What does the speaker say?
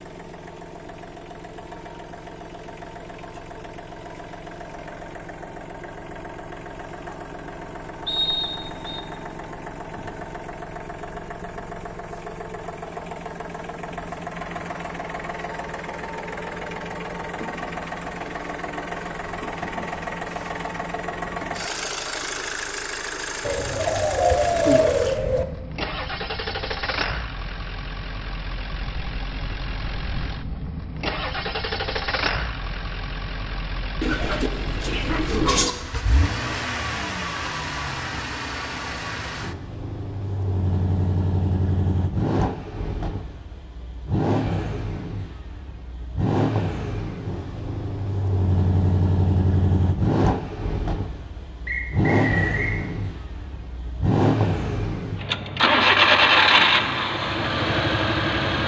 (no speech)